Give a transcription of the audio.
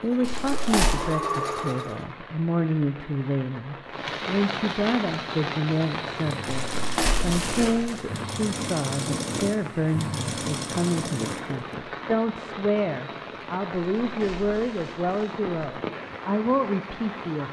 They were talking at the breakfast table, a morning or two later, when she brought up the dramatic subject until she saw that Sarah Bernhardt was coming to the trumpet. "Don't swear. I'll believe your word as well as your oath. I won't repeat the